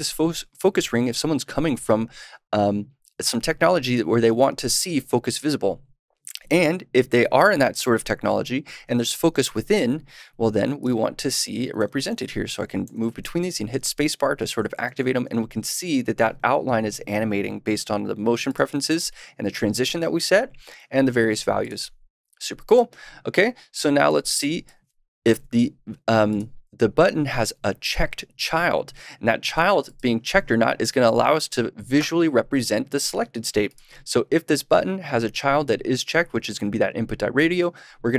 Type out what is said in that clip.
this focus ring if someone's coming from some technology where they want to see focus visible. And if they are in that sort of technology and there's focus within, well, then we want to see it represented here. So I can move between these and hit spacebar to sort of activate them. And we can see that that outline is animating based on the motion preferences and the transition that we set and the various values. Super cool. Okay, so now let's see if the button has a checked child, and that child being checked or not is going to allow us to visually represent the selected state. So if this button has a child that is checked, which is going to be that input.radio, we're going